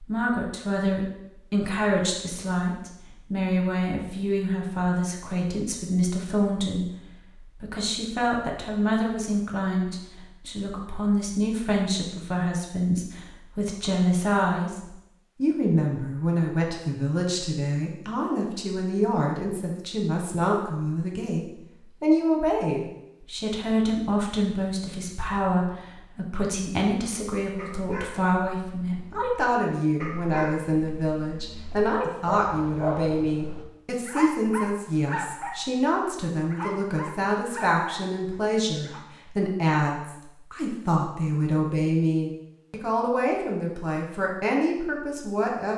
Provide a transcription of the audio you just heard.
Margaret rather encouraged this light, merry way of viewing her father's acquaintance with Mr. Thornton, because she felt that her mother was inclined to look upon this new friendship of her husband's with jealous eyes. You remember when I went to the village today, I left you in the yard and said that you must not go over the gate, and you obeyed. She had heard him often boast of his power of putting any disagreeable thought far away from him. I thought of you when I was in the village, and I thought you would obey me. If Susan says yes, she nods to them with a look of satisfaction and pleasure, and adds, I thought they would obey me. Be called away from their play for any purpose whatever.